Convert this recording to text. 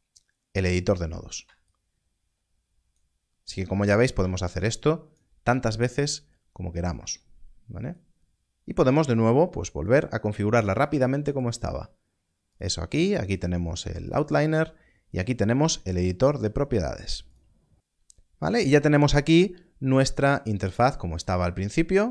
el editor de nodos. Así que, como ya veis, podemos hacer esto tantas veces como queramos, ¿vale? Y podemos de nuevo pues volver a configurarla rápidamente como estaba. Eso aquí tenemos el outliner y aquí tenemos el editor de propiedades. ¿Vale? Y ya tenemos aquí nuestra interfaz como estaba al principio.